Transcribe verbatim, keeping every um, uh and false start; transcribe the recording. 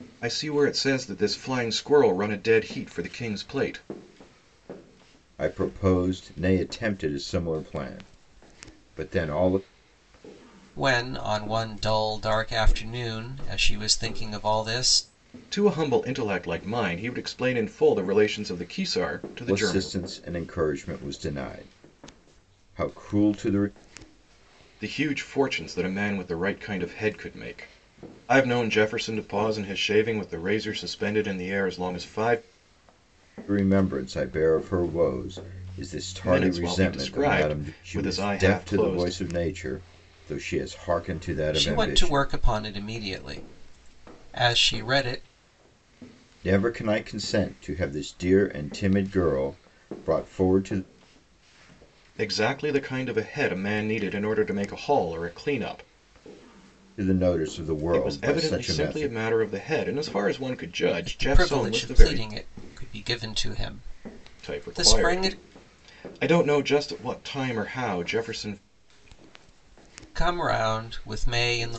I see where it says that this flying squirrel run a dead heat for the king's plate." I proposed, nay attempted, a similar plan. But then all the... When, on one dull, dark afternoon, as she was thinking of all this, to a humble intellect like mine, he would explain in full the relations of the Kesar to the German. Assistance and encouragement was denied. How cruel to the... The huge fortunes that a man with the right kind of head could make. I've known Jefferson to pause in his shaving with the razor suspended in the air as long as five... The remembrance I bear of her woes is this tardy resentment of Madame. She was deaf to the voice of nature, though she has hearkened to that of ambition. She went to work upon it immediately. As she read it, "Never can I consent to have this dear and timid girl brought forward to..." Exactly the kind of a head a man needed in order to make a haul or a clean-up. To the notice of the world. It was evidently simply a matter of the head, and as far as one could judge, Jeff's own was the very... pleading it could be given to him. Type required. The spring it... I don't know just at what time or how Jefferson... come round with May in the